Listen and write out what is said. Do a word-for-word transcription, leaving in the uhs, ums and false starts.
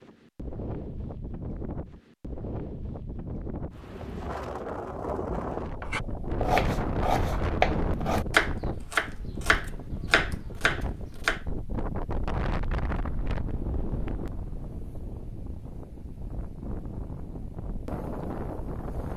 (no speech)